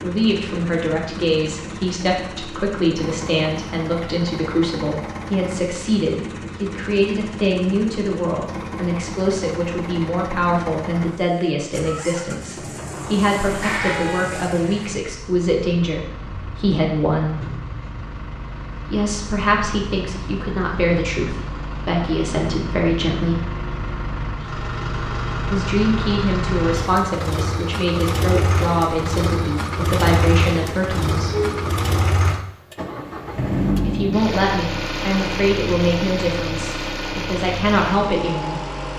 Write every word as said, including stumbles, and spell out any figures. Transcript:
Relieved from her direct gaze, he stepped quickly to the stand and looked into the crucible. He had succeeded. He had created a thing new to the world, an explosive which would be more powerful than the deadliest in existence. He had perfected the work of a week's exquisite danger. He had won. Yes, perhaps he thinks you could not bear the truth, Becky assented very gently. His dream keyed him to a responsiveness which made his throat throb in sympathy with the vibration of her tones. If you won't let me, I'm afraid it will make no difference, because I cannot help it, you know.